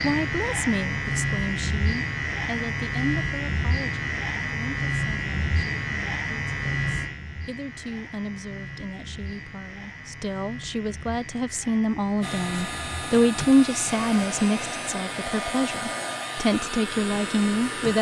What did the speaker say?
"Why, bless me!" exclaimed she, as at the end of her apology a glint of sunlight showed in Gertrude's face, hitherto unobserved in that shady parlor. Still, she was glad to have seen them all again, though a tinge of sadness mixed itself with her pleasure. "'Tent to take your liking, you, without